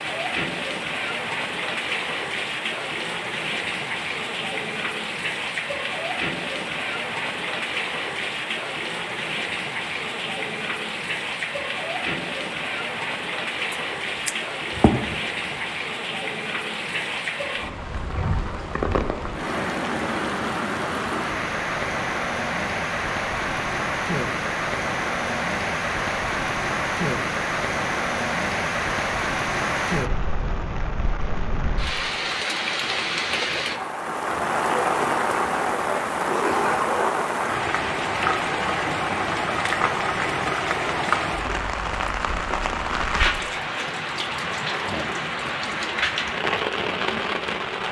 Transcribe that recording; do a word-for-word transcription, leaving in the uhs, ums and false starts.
(no speech)